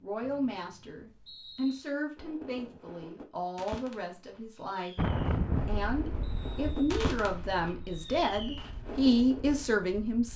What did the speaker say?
royal master, and served him faithfully all the rest of his life, and if neither of them is dead, he is serving himself.